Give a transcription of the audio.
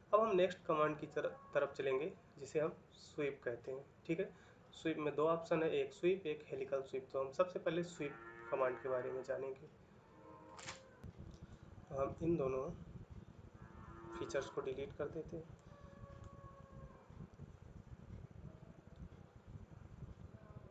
अब हम next command की तरफ चलेंगे जिसे हम स्वीप कहते हैं। ठीक है, स्वीप में 2 ऑप्शन है, एक स्वीप एक हेलिकल स्वीप। तो हम सबसे पहले स्वीप कमांड के बारे में जानेंगे। तो हम इन दोनों फीचर्स को डिलीट कर देते हैं।